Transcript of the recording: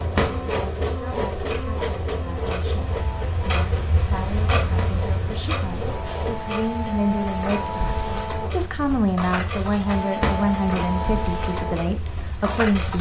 Tired after their first shipment, the Koreans mended a lead cap. This commonly amounts to 100 or 150 pieces of 8, according to the